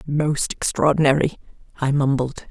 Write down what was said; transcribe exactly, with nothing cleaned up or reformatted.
"Most extraordinary," I mumbled.